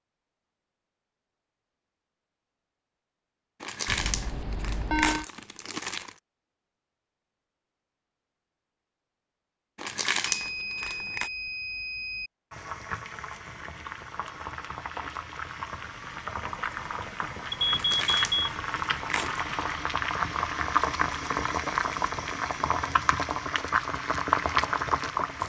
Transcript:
(no speech)